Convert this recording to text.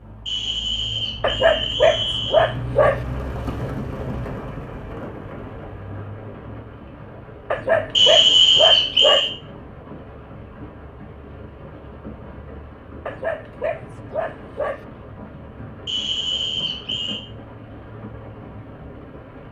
(no speech)